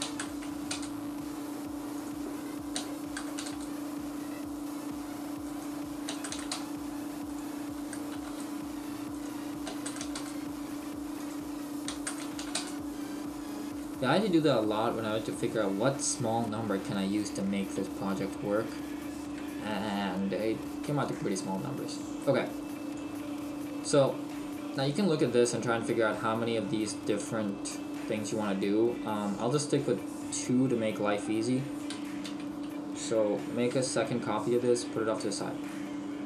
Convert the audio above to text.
Yeah, I had to do that a lot when I had to figure out what small number can I use to make this project work. And it came out to pretty small numbers. Okay. So, now you can look at this and try and figure out how many of these different things you want to do. I'll just stick with 2 to make life easy. So, make a second copy of this, put it off to the side.